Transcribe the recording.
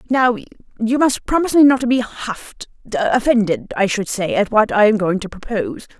Now, you must promise me not to be offended, I should say, at what I am going to propose.